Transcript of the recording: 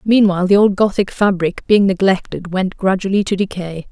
Meanwhile, the old Gothic fabric, being neglected, went gradually to decay.